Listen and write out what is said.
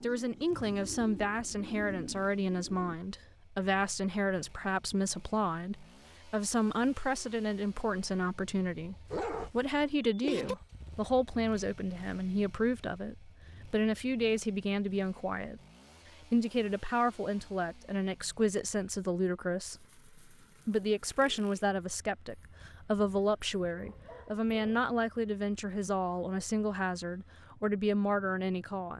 There was an inkling of some vast inheritance already in his mind, a vast inheritance perhaps misapplied, of some unprecedented importance and opportunity. What had he to do? The whole plan was open to him, and he approved of it. But in a few days he began to be unquiet, indicated a powerful intellect and an exquisite sense of the ludicrous. But the expression was that of a skeptic, of a voluptuary, of a man not likely to venture his all on a single hazard, or to be a martyr in any cause.